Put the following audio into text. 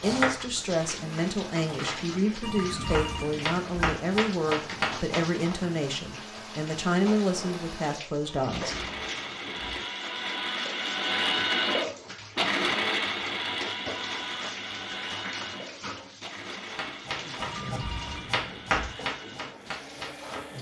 endless distress and mental anguish, he reproduced faithfully not only every word, but every intonation, and the Chinaman listened with half-closed eyes.